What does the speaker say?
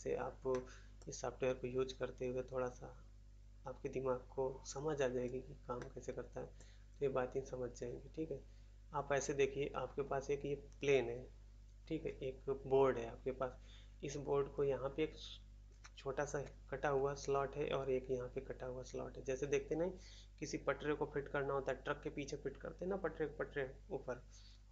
से आप इस सॉफ्टवेयर को यूज करते हुए थोड़ा सा आपके दिमाग को समझ आ जाएगी कि काम कैसे करता है, तो ये बातें समझ जाएंगे। ठीक है, आप ऐसे देखिए, आपके पास एक ये प्लेन है, ठीक है, एक बोर्ड है आपके पास। इस बोर्ड को यहाँ पे एक छोटा सा कटा हुआ स्लॉट है और एक यहाँ पे कटा हुआ स्लॉट है। जैसे देखते नहीं, किसी पटरे को फिट करना होता है, ट्रक के पीछे फिट करते हैं ना पटरे ऊपर,